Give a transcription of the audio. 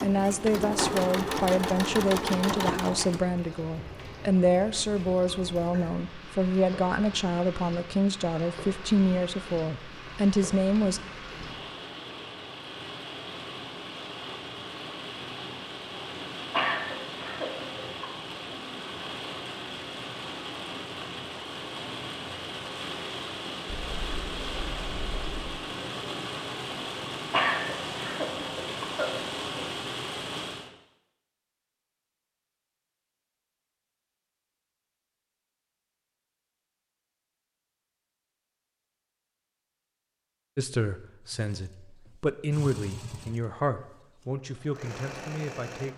And as they thus rode, by adventure they came to the house of Brandegore. And there Sir Bors was well known, for he had gotten a child upon the king's daughter 15 years before, and his name was Sister sends it, but inwardly, in your heart, won't you feel contempt for me if I take